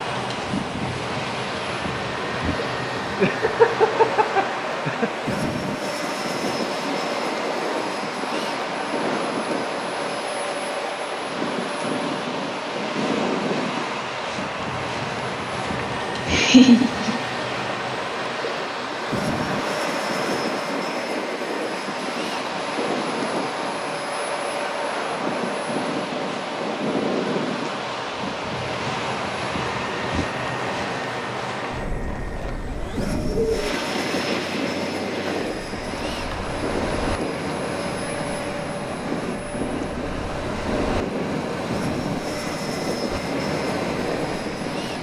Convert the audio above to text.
(no speech)